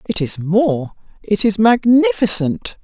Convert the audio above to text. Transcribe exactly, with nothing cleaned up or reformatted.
It is more. It is magnificent.